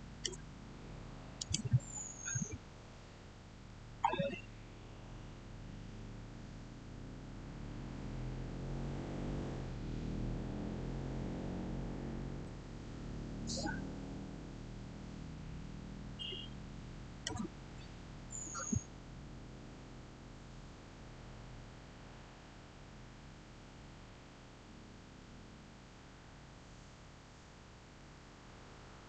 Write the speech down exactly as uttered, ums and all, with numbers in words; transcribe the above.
(no speech)